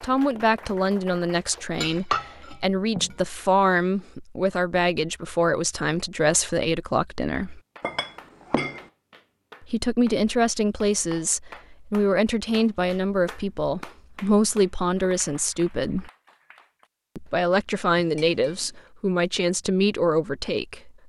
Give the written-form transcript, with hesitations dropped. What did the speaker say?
Tom went back to London on the next train and reached the farm with our baggage before it was time to dress for the 8 o'clock dinner. He took me to interesting places, and we were entertained by a number of people, mostly ponderous and stupid, by electrifying the natives, whom I chanced to meet or overtake.